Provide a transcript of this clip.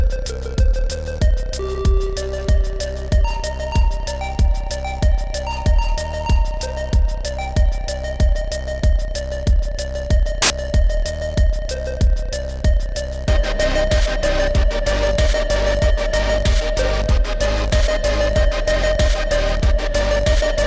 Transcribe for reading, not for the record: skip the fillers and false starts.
(no speech)